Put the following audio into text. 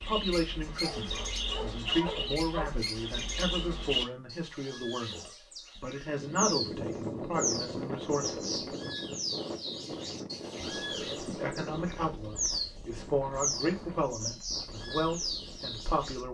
Population in prison has increased more rapidly than ever before in the history of the world, but it has not overtaken progress in resources. The economic outlook is for a great development of wealth and popular